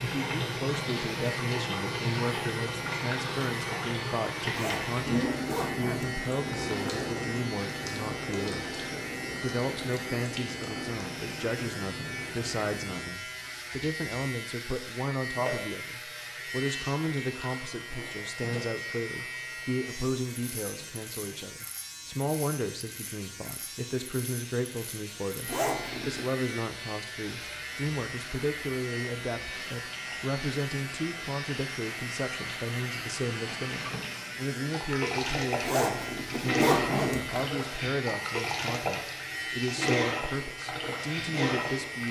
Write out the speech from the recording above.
If you read closely to the definition, the framework prevents the transference of dream thought to dream content. You are compelled to say that the dream work is not creative. It develops no fancies of its own. It judges nothing, decides nothing. The different elements are put one on top of the other. What is common to the composite picture stands out clearly. The opposing details cancel each other. Small wonder, says the dream thought, if this person is grateful to me for this. This love is not cost-free. Dream work is particularly adept at representing two contradictory conceptions by means of the same mixed image. When the dream appears openly at play, it is an obvious paradox in its content. It is so on purpose. It seemed to me that this view